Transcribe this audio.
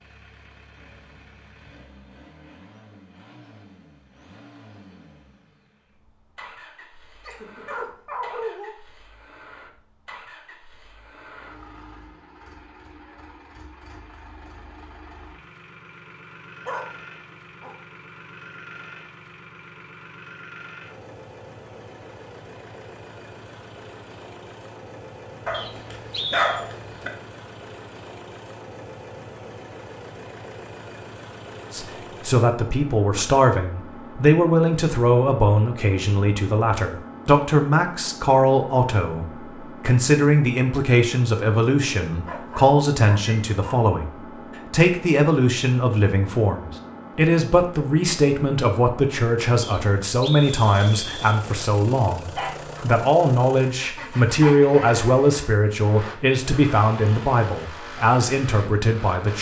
So that the people were starving, they were willing to throw a bone occasionally to the latter. Dr. Max Carl Otto, considering the implications of evolution, calls attention to the following. Take the evolution of living forms. It is but the restatement of what the Church has uttered so many times and for so long, that all knowledge, material as well as spiritual, is to be found in the Bible, as interpreted by the